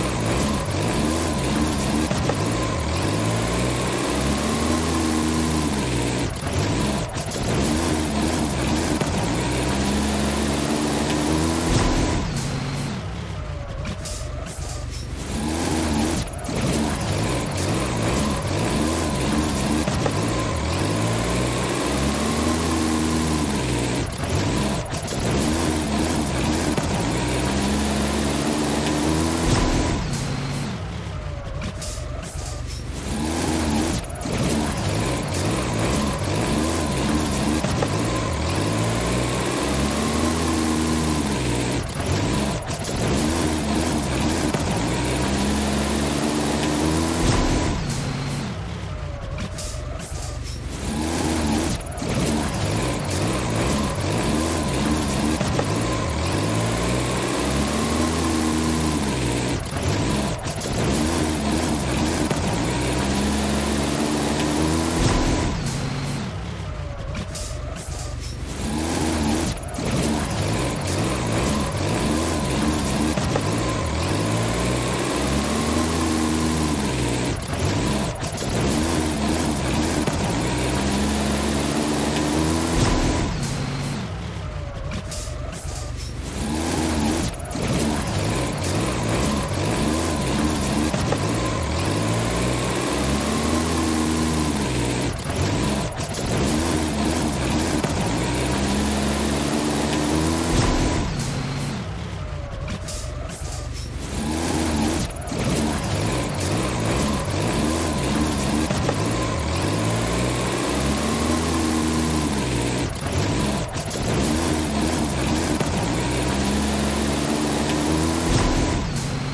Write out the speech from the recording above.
(no speech)